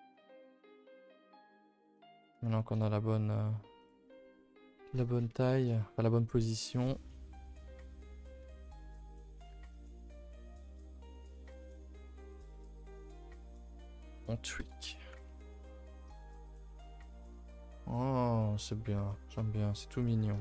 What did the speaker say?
Maintenant qu'on a la bonne taille, enfin la bonne position. On tweak. Oh, c'est bien, j'aime bien, c'est tout mignon.